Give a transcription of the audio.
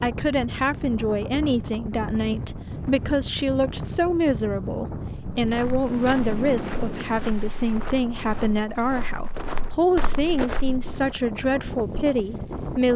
I couldn't half enjoy anything that night because she looked so miserable, and I won't run the risk of having the same thing happen at our house. The whole thing seems such a dreadful pity.